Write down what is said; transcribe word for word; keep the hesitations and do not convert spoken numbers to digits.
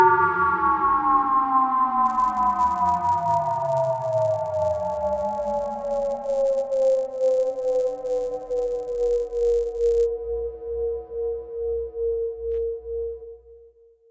(no speech)